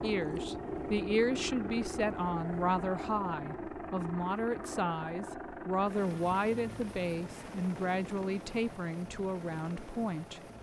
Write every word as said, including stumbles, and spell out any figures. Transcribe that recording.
Ears. The ears should be set on rather high, of moderate size, rather wide at the base and gradually tapering to a round point.